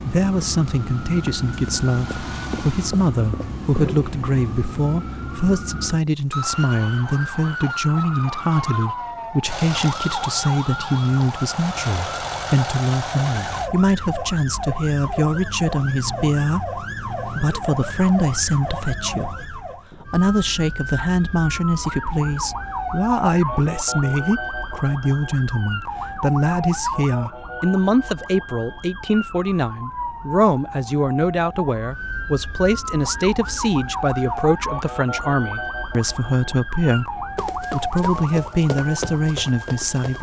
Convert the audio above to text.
There was something contagious in Kit's love, for his mother, who had looked grave before, first subsided into a smile and then fell to joining in it heartily, which hastened Kit to say that he knew it was natural, and to laugh anew. You might have chanced to hear of your Richard on his bier, but for the friend I sent to fetch you. Another shake of the hand, Marchioness, if you please. Why, bless me, cried the old gentleman, the lad is here. In the month of April, 1849, Rome, as you are no doubt aware, was placed in a state of siege by the approach of the French army. As for her to appear, would probably have been the restoration of Miss Sally